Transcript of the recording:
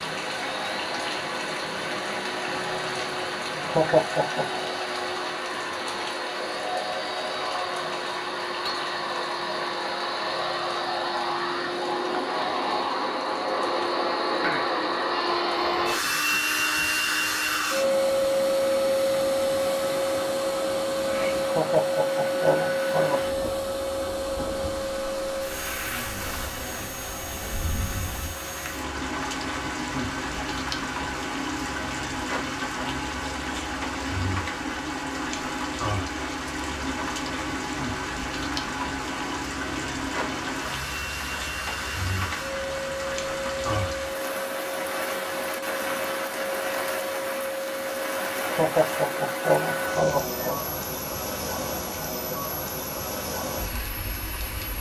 (no speech)